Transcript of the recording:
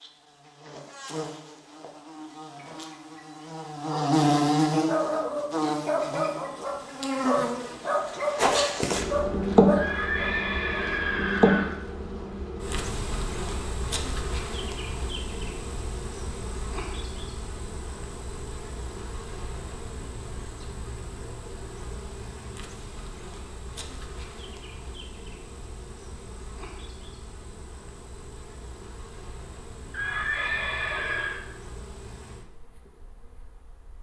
(no speech)